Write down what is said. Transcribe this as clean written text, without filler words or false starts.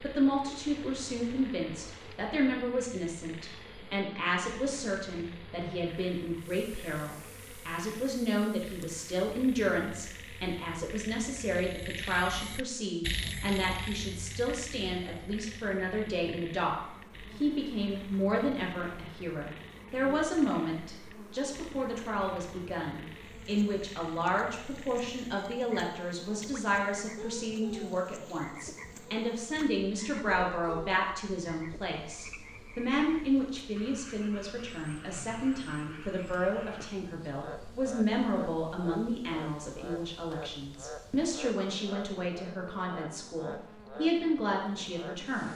But the multitude were soon convinced that their member was innocent, and as it was certain that he had been in great peril, as it was known that he was still in durance, and as it was necessary that the trial should proceed, and that he should still stand at least for another day in the dock, he became more than ever a hero. There was a moment, just before the trial was begun, in which a large proportion of the electors was desirous of proceeding to work at once, and of sending Mr. Browborough back to his own place. The manner in which Phineas Finn was returned a second time for the borough of Tankerville was memorable among the annals of English elections. Missed her when she went away to her convent school. He had been glad when she had returned.